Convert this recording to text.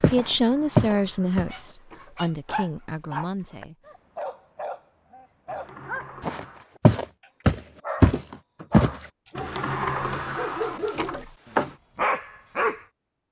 He had shown the Saracen host, under King Agramante,